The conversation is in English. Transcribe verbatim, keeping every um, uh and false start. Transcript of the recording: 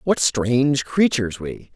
What strange creatures we!